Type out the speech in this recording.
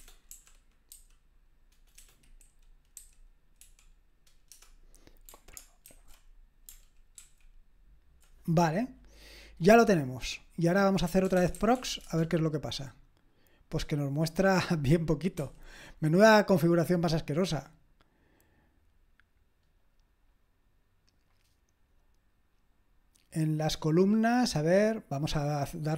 Vale, ya lo tenemos. Y ahora vamos a hacer otra vez prox, a ver qué es lo que pasa. Pues que nos muestra bien poquito. Menuda configuración más asquerosa. En las columnas, a ver, vamos a dar